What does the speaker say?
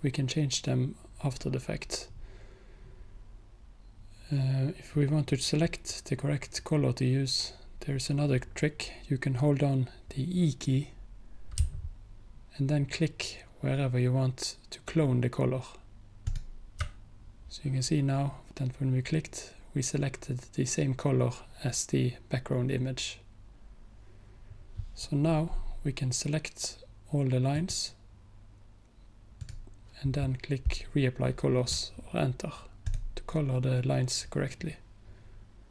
we can change them after the fact. If we want to select the correct color to use, there's another trick. You can hold down the E key and then click wherever you want to clone the color. So you can see now that when we clicked, we selected the same color as the background image. So now we can select all the lines and then click reapply colors or enter to color the lines correctly.